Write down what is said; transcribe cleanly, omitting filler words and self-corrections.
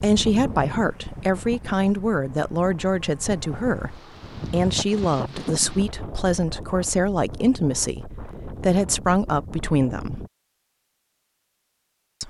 and she had by heart every kind word that Lord George had said to her, and she loved the sweet, pleasant, Corsair-like intimacy that had sprung up between them.